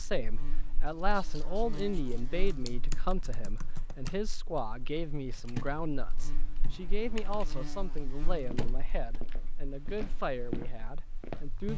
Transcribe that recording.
same. At last an old Indian bade me come to him, and his squaw gave me some ground nuts. She gave me also something to lay under my head, and a good fire we had, and through